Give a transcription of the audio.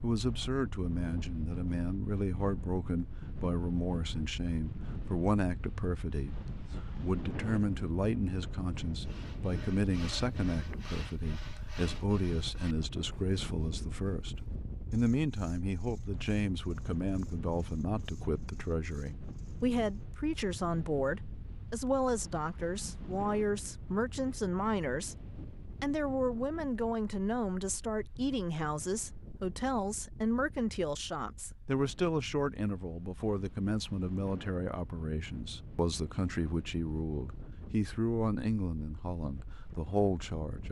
It was absurd to imagine that a man really heartbroken by remorse and shame for one act of perfidy would determine to lighten his conscience by committing a second act of perfidy as odious and as disgraceful as the first. In the meantime, he hoped that James would command Godolphin not to quit the treasury. We had preachers on board, as well as doctors, lawyers, merchants, and miners, and there were women going to Nome to start eating houses, hotels, and mercantile shops. There was still a short interval before the commencement of military operations. It was the country which he ruled. He threw on England and Holland the whole charge